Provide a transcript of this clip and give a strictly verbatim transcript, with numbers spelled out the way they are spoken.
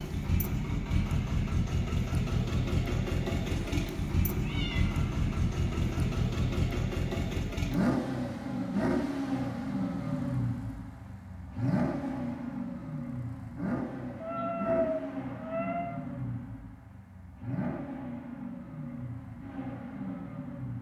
(no speech)